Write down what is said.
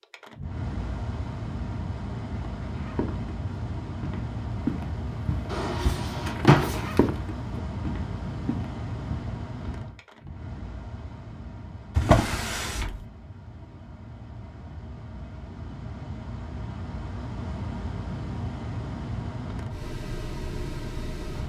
(no speech)